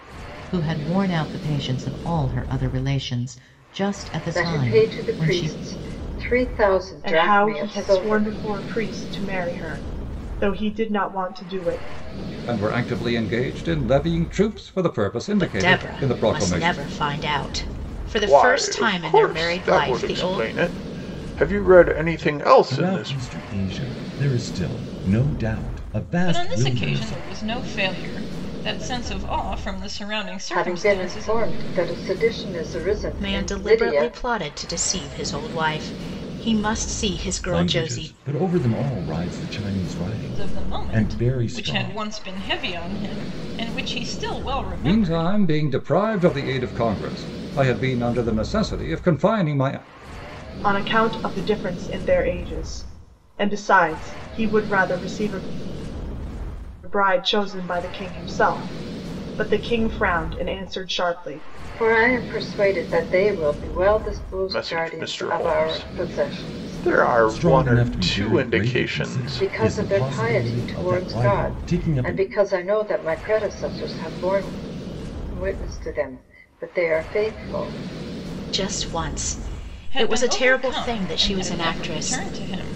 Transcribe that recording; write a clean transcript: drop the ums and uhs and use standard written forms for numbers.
who had worn out the patience of all her other relations just at the time paid to the when priests 3,000 and how he had sworn before a priest to marry her, though he did not want to do it. And were actively engaged in levying troops for the purpose indicated in the proclamation. Must never find out. For the first time in their married life, the old... it. Have you read anything else in this? Eastern Asia, there is still no doubt a vast. But on this occasion, there was no failure. That sense of awe from the surrounding circumstances. Having been informed that a sedition has arisen, man deliberately plotted to deceive his old wife. He must see his girl Josie. But over them all rides the Chinese writing of the moment, and very strong, which had once been heavy on him, and which he still well remembered. Meantime, being deprived of the aid of Congress, I had been under the necessity of confining my... on account of the difference in their ages. And besides, he would rather receive a bride chosen by the king himself. But the king frowned and answered sharply, "For I am persuaded that they will be well-disposed guardians of our possessions." There are one or two indications. Because of their piety towards God, and because I know that my predecessors have borne witness to them, that they are faithful. Just once. It was a terrible thing that she was an actress.